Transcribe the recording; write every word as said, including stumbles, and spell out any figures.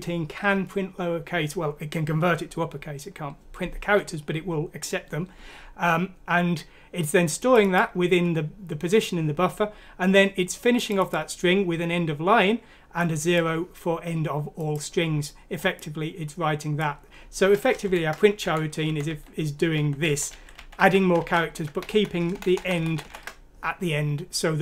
can print lowercase, well, it can convert it to uppercase. It can't print the characters, but it will accept them. Um, and it's then storing that within the, the position in the buffer, and then it's finishing off that string with an end of line and a zero for end of all strings. Effectively, it's writing that. So effectively, our print char routine is, if, is doing this, adding more characters, but keeping the end at the end so that